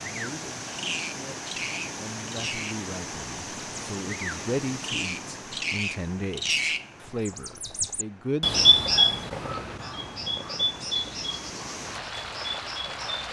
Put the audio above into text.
and rapidly ripened, so it is ready to eat in 10 days. Flavor: a good